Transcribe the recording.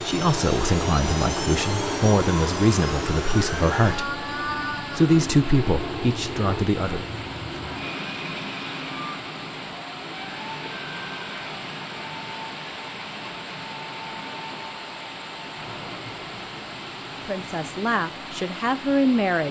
She also was inclined to like Lucian more than was reasonable for the peace of her heart. So these two people each drawn to the other. Princess Laugh should have her in marriage.